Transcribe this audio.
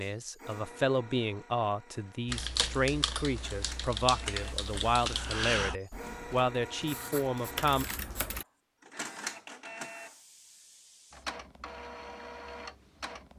of a fellow being are to these strange creatures provocative of the wildest hilarity, while their chief form of comedy